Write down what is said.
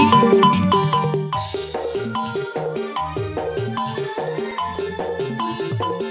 (no speech)